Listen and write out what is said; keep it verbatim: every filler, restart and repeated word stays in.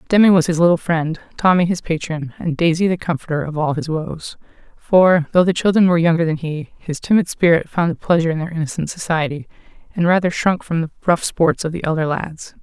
Demi was his little friend, Tommy his patron, and Daisy the comforter of all his woes. For, though the children were younger than he, his timid spirit found a pleasure in their innocent society, and rather shrunk from the rough sports of the elder lads.